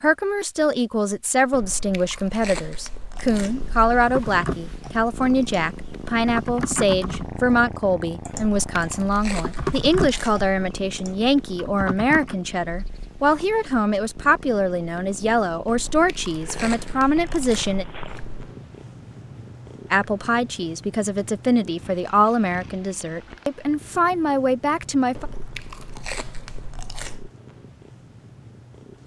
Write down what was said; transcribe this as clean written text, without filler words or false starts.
Herkimer still equals its several distinguished competitors: coon, Colorado Blackie, California Jack, pineapple, sage, Vermont Colby, and Wisconsin Longhorn. The English called our imitation Yankee or American cheddar, while here at home it was popularly known as yellow or store cheese from its prominent position apple pie cheese because of its affinity for the all-American dessert. And find my way back to my